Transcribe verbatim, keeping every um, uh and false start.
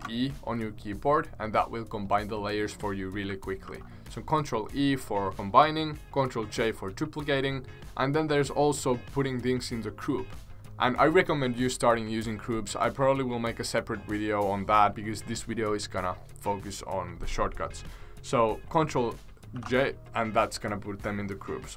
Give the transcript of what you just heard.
E on your keyboard, and that will combine the layers for you really quickly. So Control E for combining, Control J for duplicating, and then there's also putting things in the group. And I recommend you starting using groups. I probably will make a separate video on that because this video is gonna focus on the shortcuts. So Control J, and that's gonna put them in the groups.